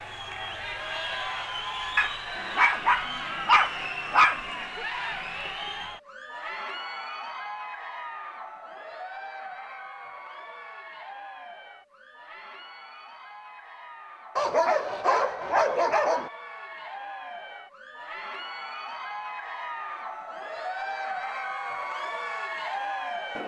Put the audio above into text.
(no speech)